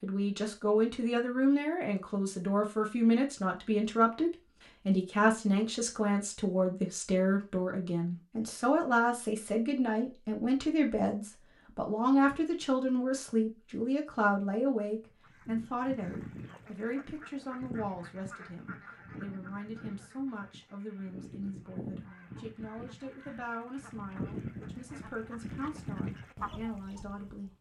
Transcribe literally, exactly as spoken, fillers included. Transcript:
Could we just go into the other room there and close the door for a few minutes, not to be interrupted? And he cast an anxious glance toward the stair door again. And so at last they said good night and went to their beds. But long after the children were asleep, Julia Cloud lay awake and thought it out. The very pictures on the walls rested him. They reminded him so much of the rooms in his boyhood home. She acknowledged it with a bow and a smile, which Missus Perkins pounced on and analyzed audibly.